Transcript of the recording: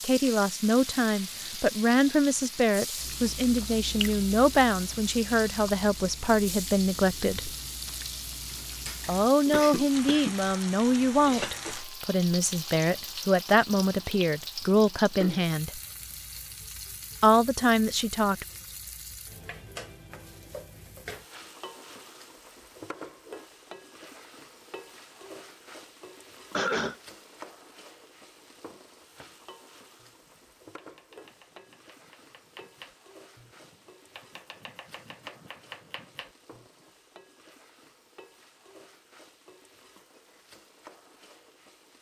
Katy lost no time, but ran for Mrs. Barrett, whose indignation knew no bounds when she heard how the helpless party had been neglected. "Oh, no, indeed, Mum, no you won't," put in Mrs. Barrett, who at that moment appeared, gruel cup in hand. All the time that she talked,